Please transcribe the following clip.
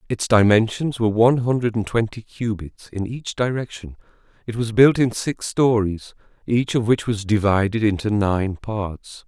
Its dimensions were 120 cubits in each direction. It was built in 6 stories, each of which was divided into 9 parts.